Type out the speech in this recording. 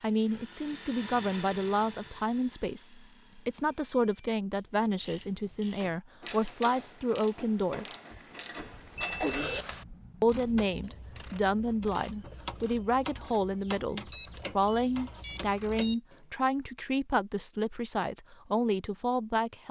I mean, it seems to be governed by the laws of time and space. It's not the sort of thing that vanishes into thin air or slides through oaken doors. Old and maimed, dumb and blind, with a ragged hole in the middle, crawling, staggering, trying to creep up the slippery sides only to fall back